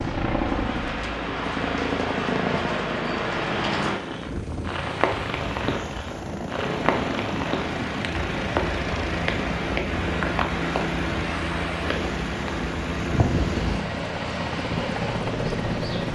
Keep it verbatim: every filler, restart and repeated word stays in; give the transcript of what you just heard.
(no speech)